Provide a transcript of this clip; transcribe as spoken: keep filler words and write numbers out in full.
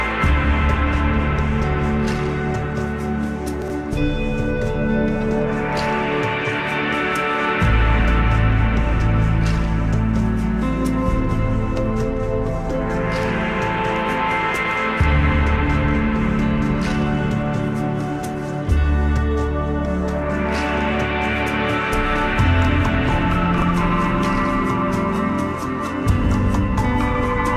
(no speech)